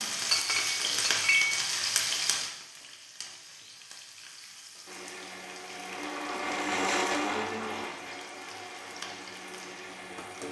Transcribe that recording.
(no speech)